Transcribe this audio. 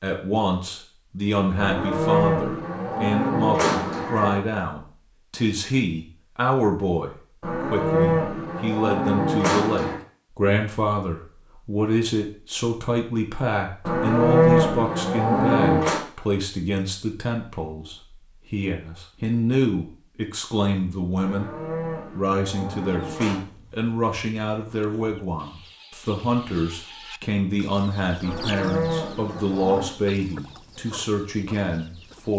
At once the unhappy father and mother cried out, "'Tis he, our boy!" Quickly he led them to the lake. "Grandfather, what is it so tightly packed in all these buckskin bags placed against the tent poles?" he asked. "Hinnu!" exclaimed the women, rising to their feet and rushing out of their wigwams. With the hunters came the unhappy parents of the lost baby to search again for